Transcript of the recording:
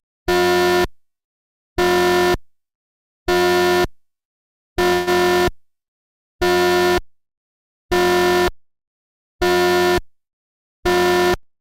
(no speech)